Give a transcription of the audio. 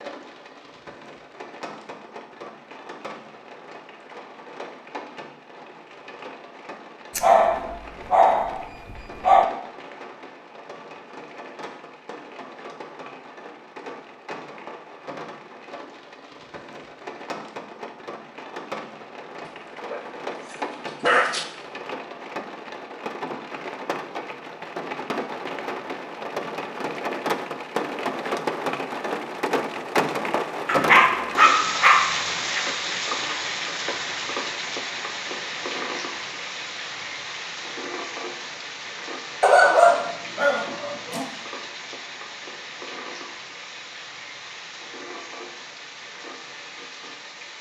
(no speech)